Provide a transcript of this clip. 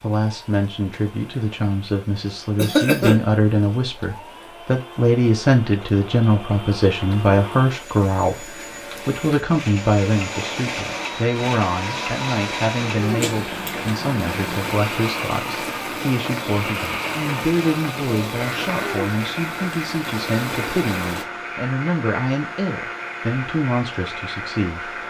The last mentioned tribute to the charms of Mrs. Sliderskew being uttered in a whisper, that lady assented to the general proposition by a harsh growl, which was accompanied by a ring of the street lights. Day wore on. At night, having been enabled in some measure to collect his thoughts, he issued forth again, and David employed by a shopboy, and she beseeches him to pity me, and remember I am ill, then too monstrous to succeed.